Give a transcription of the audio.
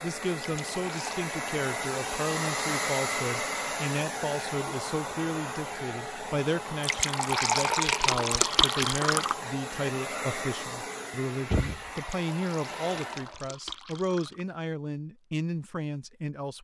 This gives them so distinct a character of parliamentary falsehood, and that falsehood is so clearly dictated by their connection with executive power that they merit the title official. The religion, the pioneer of all the free press, arose in Ireland and in France and elsewhere.